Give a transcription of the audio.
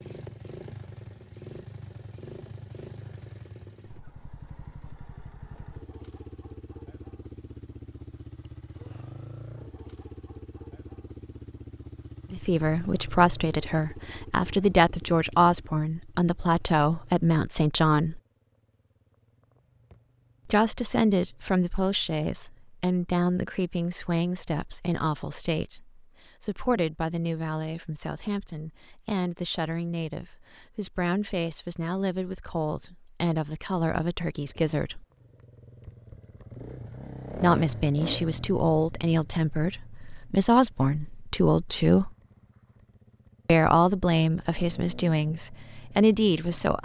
Fever, which prostrated her after the death of George Osborne on the plateau at Mount St. John. Joss descended from the post-chaise and down the creeping, swaying steps in awful state, supported by the new valet from Southampton and the shuddering native, whose brown face was now livid with cold and of the colour of a turkey's gizzard. Not Miss Binnie, she was too old and ill-tempered. Miss Osborne, too old too. Bear all the blame of his misdoings, and indeed was so